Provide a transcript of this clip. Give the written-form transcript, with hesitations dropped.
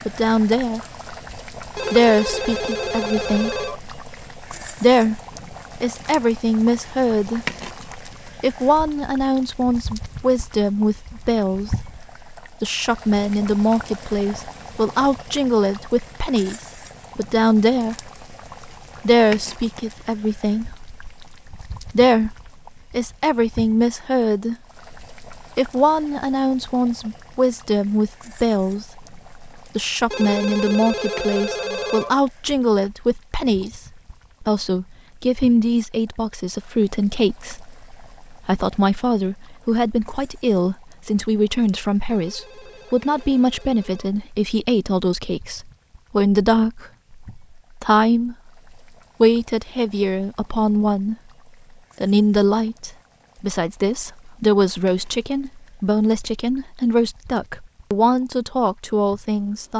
But down there, speaketh everything. There is everything misheard. If one announce one's wisdom with bells, the shopman in the market-place will outjingle it with pennies. But down there speaketh everything. There is everything misheard. If one announce one's wisdom with bells, the shopman in the market-place will outjingle it with pennies. Also, give him these 8 boxes of fruit and cakes. I thought my father, who had been quite ill since we returned from Paris, would not be much benefited if he ate all those cakes, for in the dark, time weighted heavier upon one than in the light. Besides this, there was roast chicken, boneless chicken, and roast duck. One to talk to all things